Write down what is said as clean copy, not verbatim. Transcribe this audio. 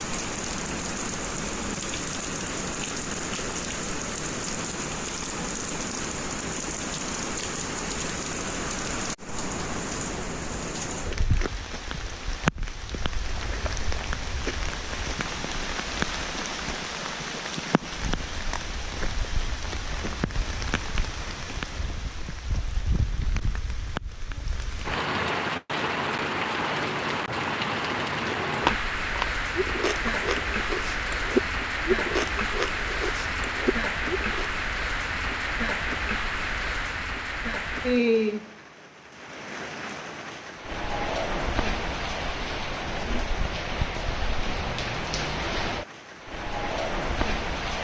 (no speech)